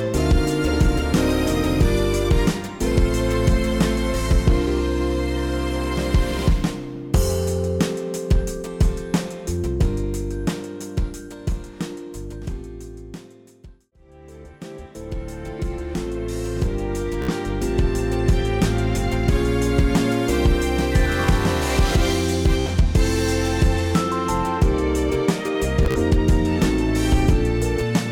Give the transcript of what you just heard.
(no speech)